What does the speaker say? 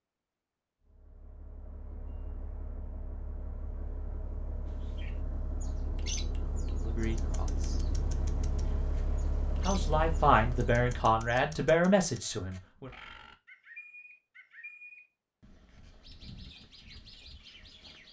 Will agree cross. How's life find the Baron Conrad to bear a message to him?